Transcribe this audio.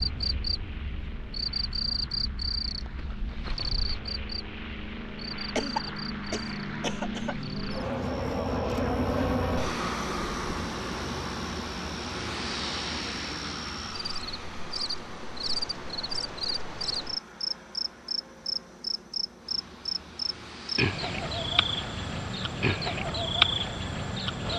(no speech)